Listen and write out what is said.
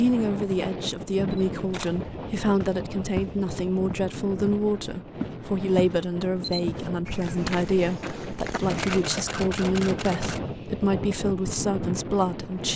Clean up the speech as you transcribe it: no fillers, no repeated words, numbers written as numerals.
Leaning over the edge of the ebony cauldron, he found that it contained nothing more dreadful than water, for he laboured under a vague and unpleasant idea that, like the witch's cauldron in Macbeth, it might be filled with serpent's blood and